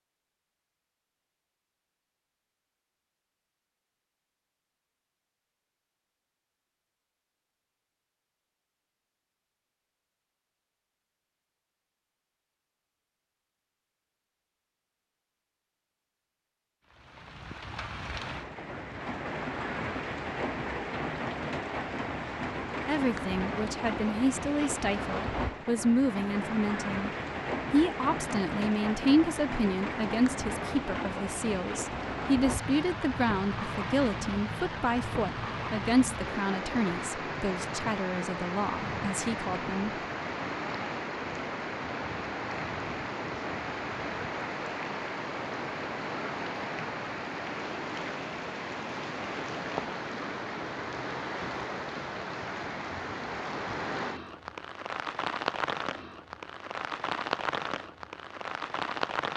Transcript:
Everything which had been hastily stifled was moving and fermenting. He obstinately maintained his opinion against his keeper of the seals. He disputed the ground with the guillotine foot by foot against the crown attorneys, those chatterers of the law, as he called them.